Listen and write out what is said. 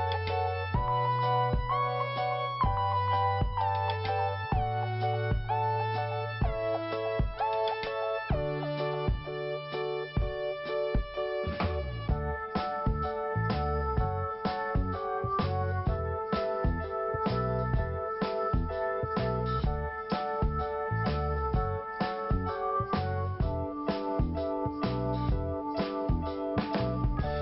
(no speech)